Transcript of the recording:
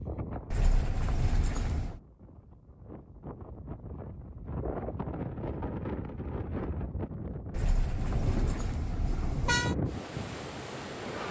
(no speech)